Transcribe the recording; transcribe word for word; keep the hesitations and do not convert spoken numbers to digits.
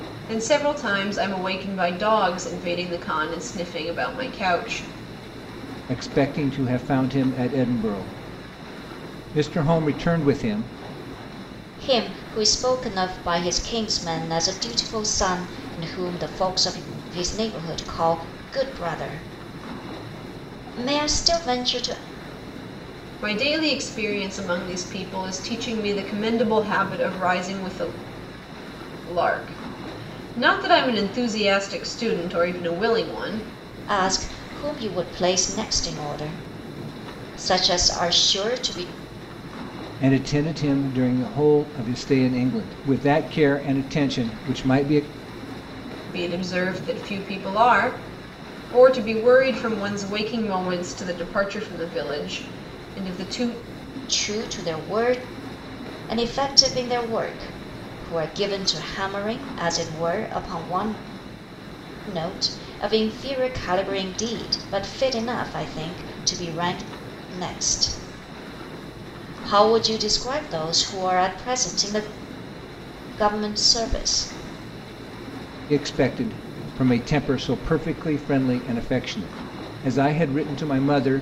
And several times I'm awakened by dogs invading the con and sniffing about my couch. Expecting to have found him at Edinburgh. Mister Home returned with him. Him who is spoken of by his kinsmen as a dutiful son, and whom the folks of his neighborhood call good brother. May I still venture to... My daily experience among these people is teaching me the commendable habit of rising with a lark. Not that I'm an enthusiastic student or even a willing one. Ask whom you would place next in order, such as are sure to be... And attended him during the whole of his stay in England, with that care and attention which might be... Be it observed that few people are, or to be worried from one's waking moments to the departure from the village, and if the two... True to their word, and effective in their work, who are given to hammering, as it were, upon one note of inferior caliber indeed, but fit enough, I think, to be ranked next. How would you describe those who are at present in the government service? Expected from a temper so perfectly friendly and affectionate. As I had written to my mother